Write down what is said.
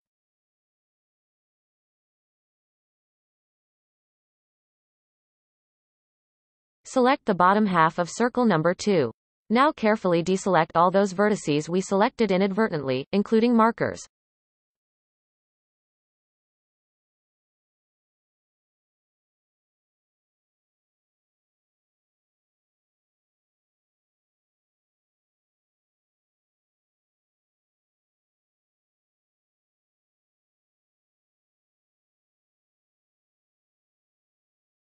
Select the bottom half of circle number 2. Now carefully deselect all those vertices we selected inadvertently, including markers.